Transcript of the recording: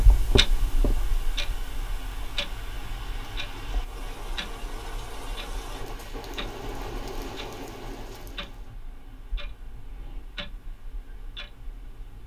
(no speech)